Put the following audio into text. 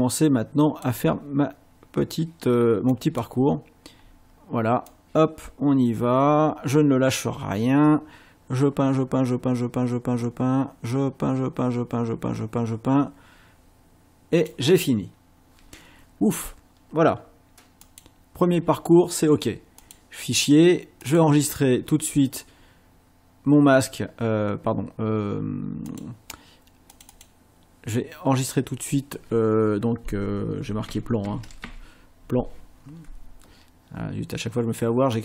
commencer maintenant à faire mon petit parcours. Voilà, hop, on y va, je ne lâche rien, je peins, et j'ai fini. Ouf, voilà. Premier parcours, c'est OK. Fichier, je vais enregistrer tout de suite mon masque, je vais enregistrer tout de suite, j'ai marqué plan, hein. Plan. Juste à chaque fois je me fais avoir,